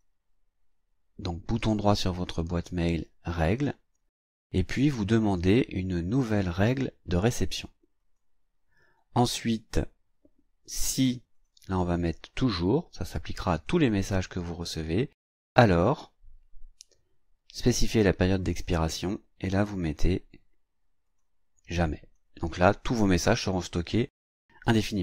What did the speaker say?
Donc bouton droit sur votre boîte mail, règles, et puis vous demandez une nouvelle règle de réception. Ensuite, si, là on va mettre toujours, ça s'appliquera à tous les messages que vous recevez, alors, spécifiez la période d'expiration, et là vous mettez jamais. Donc là, tous vos messages seront stockés indéfiniment.